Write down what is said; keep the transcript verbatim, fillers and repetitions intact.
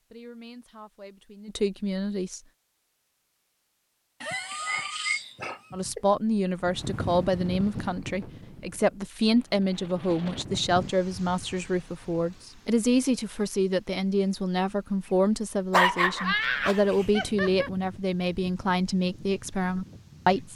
but he remains halfway between the two communities. Not a spot in the universe to call by the name of country, except the faint image of a home which the shelter of his master's roof affords. It is easy to foresee that the Indians will never conform to civilization, or that it will be too late whenever they may be inclined to make the experiment. Whites,